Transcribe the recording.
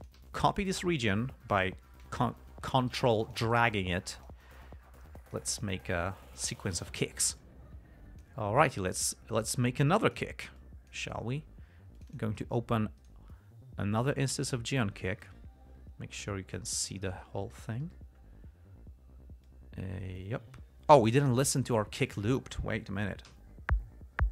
copy this region by control dragging it. Let's make a sequence of kicks. Alrighty, let's make another kick, shall we? I'm going to open another instance of GeonKick. Make sure you can see the whole thing. Yep. Oh, we didn't listen to our kick looped. Wait a minute.